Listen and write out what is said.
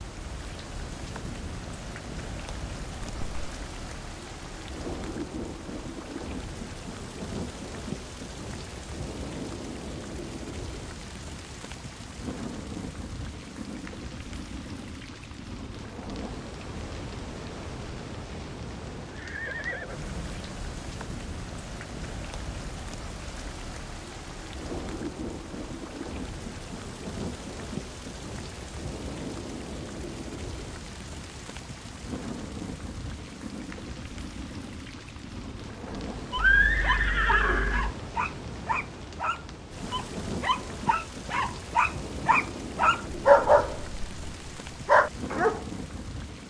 (no speech)